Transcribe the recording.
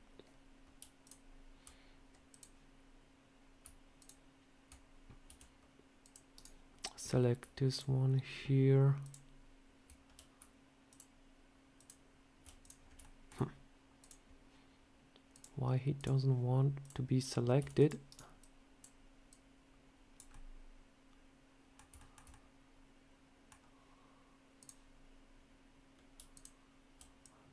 Select this one here. Why he doesn't want to be selected?